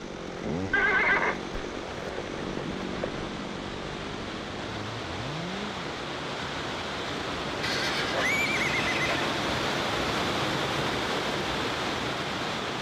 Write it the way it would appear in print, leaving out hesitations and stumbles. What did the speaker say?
(no speech)